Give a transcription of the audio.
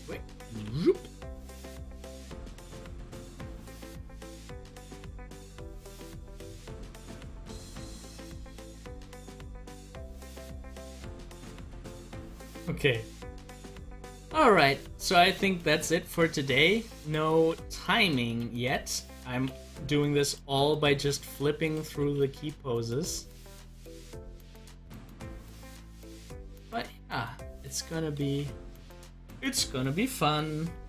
Wait. Whoop. Okay. Alright, so I think that's it for today. No timing yet. I'm doing this all by just flipping through the key poses. But yeah, it's gonna be fun.